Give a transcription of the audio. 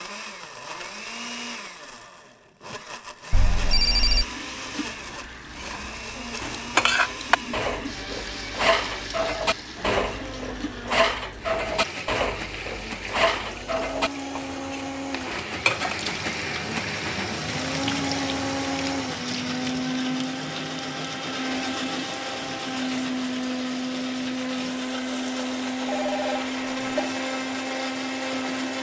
(no speech)